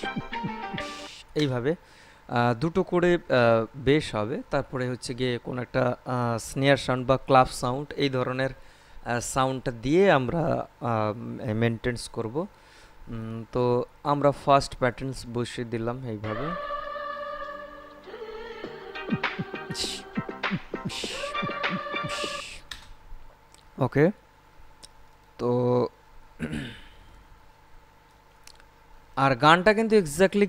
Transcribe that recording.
এইভাবে দুটো করে বেস হবে, তারপরে হচ্ছে গিয়ে কোন একটা স্নেয়ার সাউন্ড বা ক্লাব সাউন্ড এই ধরনের সাউন্ডটা দিয়ে আমরা মেনটেন্স করব। তো আমরা ফার্স্ট প্যাটার্নস বসিয়ে দিলাম এইভাবে। ওকে, তো আর গানটা কিন্তু এক্স্যাক্টলি